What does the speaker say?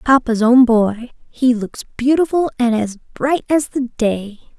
Papa's own boy. He looks beautiful and as bright as the day.